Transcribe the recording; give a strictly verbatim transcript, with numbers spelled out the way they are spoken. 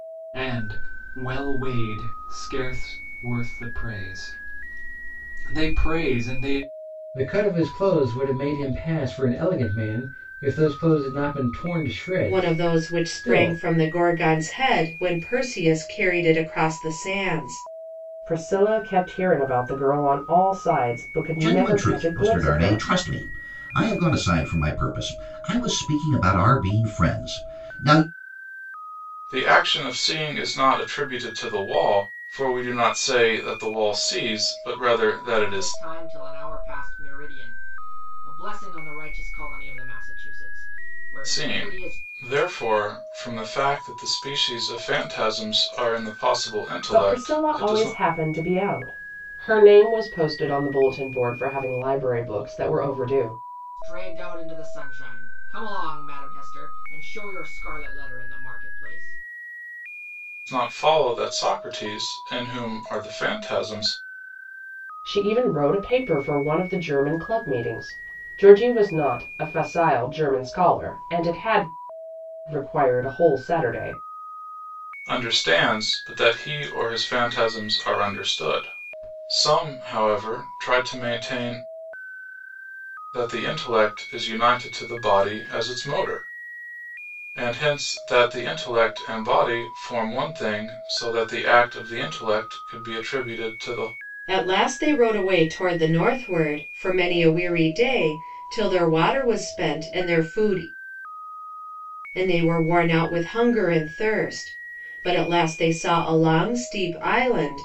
and, well weighed, scarce worth the praise. They praise and they... The cut of his clothes would have made him pass for an elegant man if those clothes had not been torn to shreds. One of those which sprang Still. from the Gorgon's head when Perseus carried it across the sands. Priscilla kept hearing about the girl on all sides, but could never catch a glimpse of her. Mister Darnay, trust me. I have gone aside from my purpose. I was speaking about our being friends. Now... The action of seeing is not attributed to the wall, for we do not say that the wall sees, but rather that it is... Time till an hour past meridian. A blessing on the righteous colony of the Massachusetts. Where seeing. Is... Therefore, from the fact that the species of phantasms are in the possible intellect... But Priscilla always not... happened to be out. Her name was posted on the bulletin board for having library books that were overdue. Dragged out into the sunshine. Come along, Madam Hester, and show your scarlet letter in the marketplace. It does not follow that Socrates, in whom are the phantasms... She even wrote a paper for one of the German club meetings. Georgie was not a facile German scholar, and it had required a whole Saturday. Understands, but that he or his phantasms are understood. Some, however, tried to maintain that the intellect is united to the body as its motor, and hence that the intellect and body form one thing, so that the act of the intellect could be attributed to the... At last they rode away toward the northward, for many a weary day, till their water was spent and their food, and they were worn out with hunger and thirst. But at last they saw a long, steep island,